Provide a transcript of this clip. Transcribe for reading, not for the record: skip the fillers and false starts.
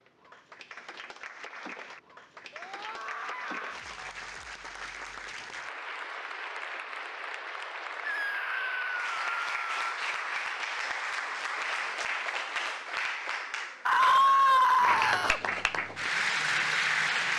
(no speech)